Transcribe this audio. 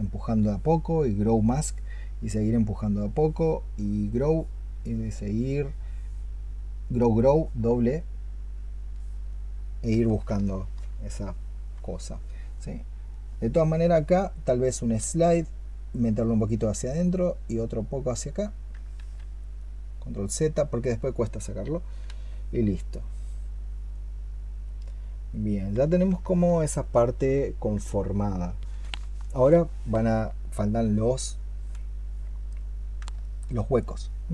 empujando a poco, y Grow Mask y seguir empujando a poco, y Grow y seguir Grow doble e ir buscando esa cosa, ¿sí? De todas maneras acá tal vez un slide, meterlo un poquito hacia adentro y otro poco hacia acá, control Z, porque después cuesta sacarlo, y listo. Bien, ya tenemos como esa parte conformada. Ahora van a faltar los huecos.